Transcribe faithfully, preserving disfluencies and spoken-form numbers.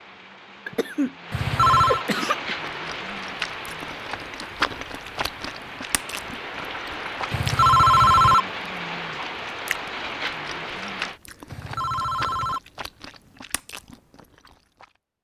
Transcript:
(no speech)